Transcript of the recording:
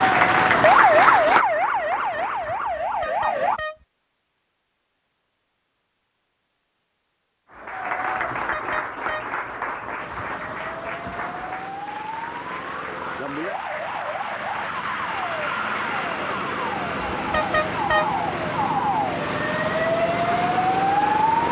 (no speech)